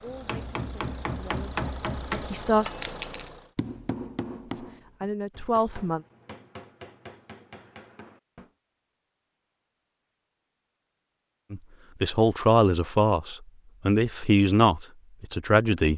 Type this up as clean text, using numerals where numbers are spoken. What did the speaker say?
He starts and in a 12th month this whole trial is a farce, and if he is not, it's a tragedy.